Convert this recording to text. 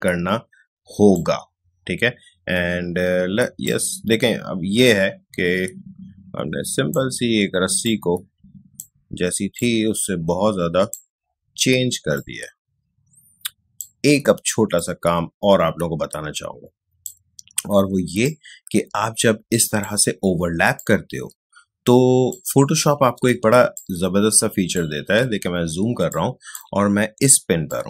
करना होगा, ठीक है। एंड यस देखें, अब ये है कि हमने सिंपल सी एक रस्सी को जैसी थी उससे बहुत ज़्यादा चेंज कर दिया है। एक अब छोटा सा काम और आप लोगों को बताना चाहूँगा, और वो ये कि आप जब इस तरह से ओवरलैप करते हो तो फोटोशॉप आपको एक बड़ा ज़बरदस्त सा फीचर देता है। देखिए मैं जूम कर रहा हूँ और मैं इस पिन पर